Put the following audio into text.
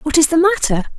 What is the matter?